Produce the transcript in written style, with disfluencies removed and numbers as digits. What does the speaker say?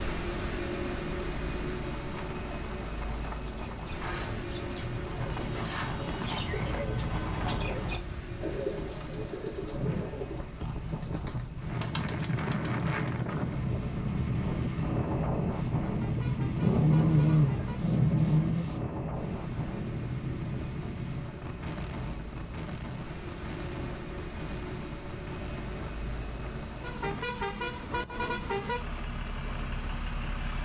(no speech)